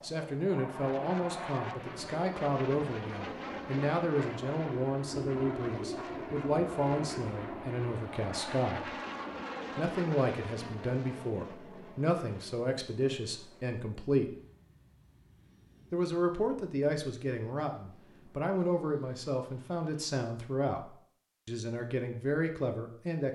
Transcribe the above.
This afternoon it fell almost calm, but the sky clouded over again, and now there was a gentle, warm southerly breeze, with light falling snow and an overcast sky. Nothing like it has been done before, nothing so expeditious and complete. There was a report that the ice was getting rotten, but I went over it myself and found it sound throughout. And are getting very clever and